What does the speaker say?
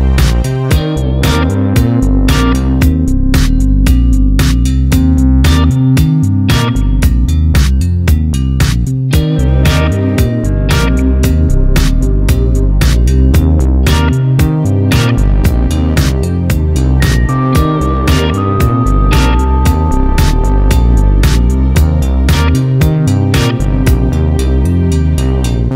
(no speech)